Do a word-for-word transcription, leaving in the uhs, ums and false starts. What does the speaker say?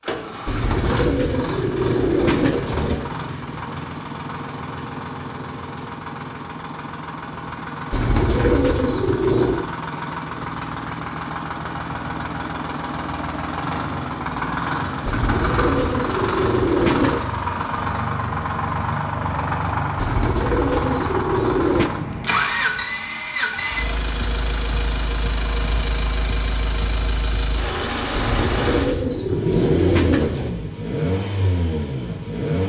(no speech)